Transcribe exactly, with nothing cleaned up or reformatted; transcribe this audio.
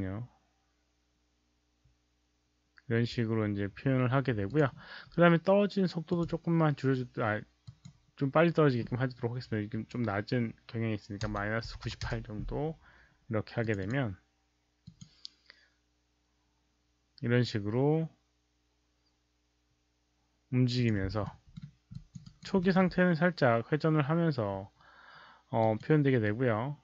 이런 식으로 이제 표현을 하게 되고요. 그 다음에 떨어지는 속도도 조금만 줄여주, 아, 좀 빨리 떨어지게끔 하도록 하겠습니다. 지금 좀 낮은 경향이 있으니까 마이너스 구십팔 정도 이렇게 하게 되면 이런 식으로 움직이면서 초기 상태는 살짝 회전을 하면서 어, 표현되게 되고요.